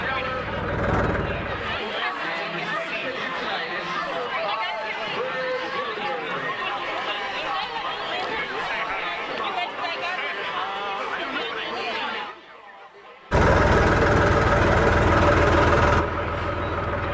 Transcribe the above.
(no speech)